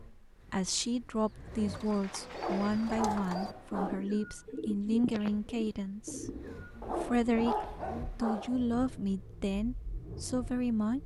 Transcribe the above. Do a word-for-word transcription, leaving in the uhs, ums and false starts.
As she dropped these words one by one from her lips in lingering cadence. "Frederick, do you love me then so very much?"